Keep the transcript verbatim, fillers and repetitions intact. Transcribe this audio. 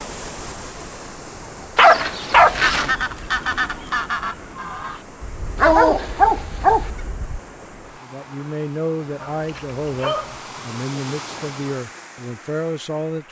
That you may know that I, Jehovah, am in the midst of the earth. When Pharaoh saw that